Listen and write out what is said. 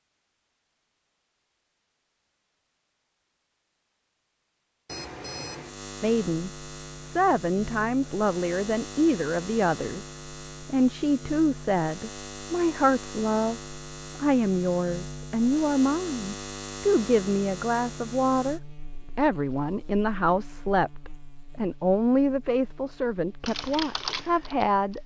Maiden, 7 times lovelier than either of the others, and she too said, "My heart's love, I am yours and you are mine. Do give me a glass of water." Everyone in the house slept, and only the faithful servant kept watch. "Have had